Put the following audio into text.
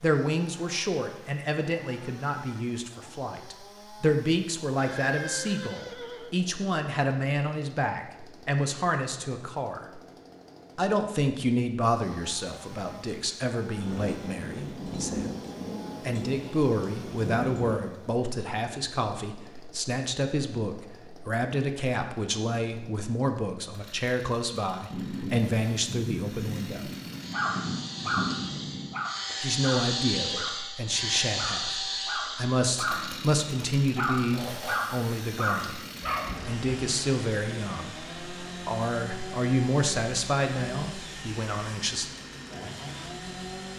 Their wings were short and evidently could not be used for flight. Their beaks were like that of a seagull. Each one had a man on his back and was harnessed to a car. "I don't think you need bother yourself about Dick's ever being late, Mary," he said. And Dick Bewery, without a word, bolted half his coffee, snatched up his book, grabbed at a cap which lay with more books on a chair close by, and vanished through the open window. "She's no idea of it, and she shan't have. I must continue to be only the guardian, and Dick is still very young. Are you more satisfied now?" he went on anxiously.